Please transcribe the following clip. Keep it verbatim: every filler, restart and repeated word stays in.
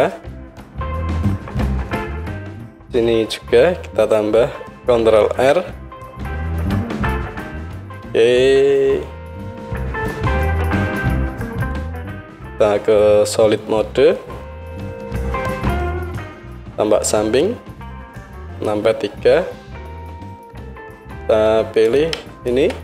Sini juga kita tambah Ctrl R. Oke, kita ke solid mode, tambah samping enam per tiga, kita pilih ini